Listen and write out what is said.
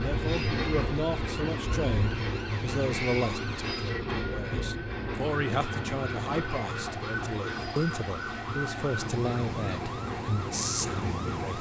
Therefore, you have not so much trade as those of a less particular ways. For he hath to charge a high price to go to live. The interval, he was forced to lie abed and soundly read